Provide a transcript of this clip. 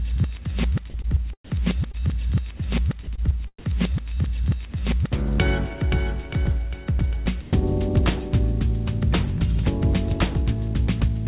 (no speech)